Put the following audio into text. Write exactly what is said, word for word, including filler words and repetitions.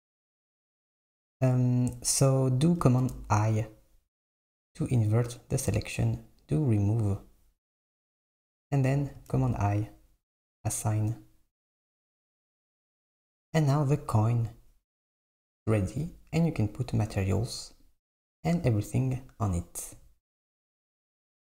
Um, so do command I to invert the selection, do remove, and then command I, assign. And now the coin is ready, and you can put materials and everything on it.